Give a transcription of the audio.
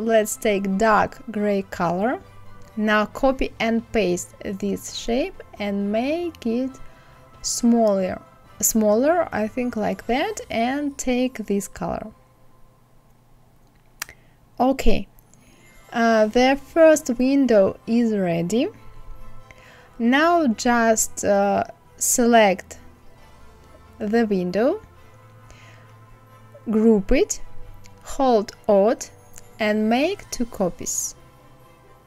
Let's take dark gray color. Now copy and paste this shape and make it smaller, I think, like that, and take this color. Okay, the first window is ready. Now just select the window, group it, hold Alt and make 2 copies.